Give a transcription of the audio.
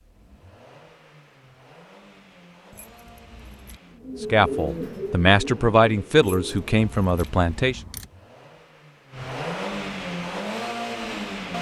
Scaffold, the master providing fiddlers who came from other plantations.